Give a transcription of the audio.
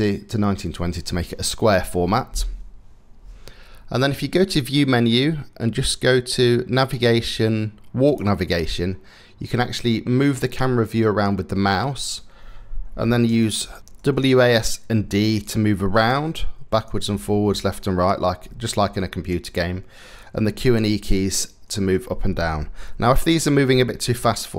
1920 to make it a square format. And then if you go to View menu and just go to Navigation, Walk Navigation, you can actually move the camera view around with the mouse, and then use WAS and D to move around, backwards and forwards, left and right, just like in a computer game, and the Q and E keys to move up and down. Now if these are moving a bit too fast for